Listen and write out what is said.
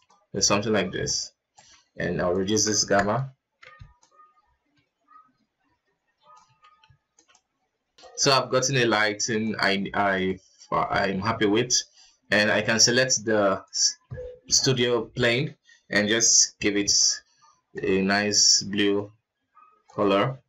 or something like this, and I'll reduce this gamma. So I've gotten a lighting I'm happy with, and I can select the studio plane and just give it a nice blue color.